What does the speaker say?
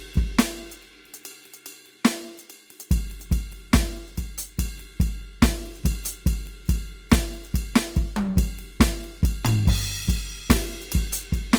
(no speech)